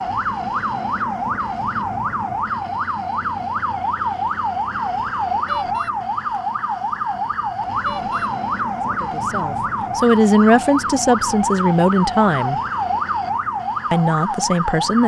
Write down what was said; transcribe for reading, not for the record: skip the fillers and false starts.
So it is in reference to substances remote in time, and not the same person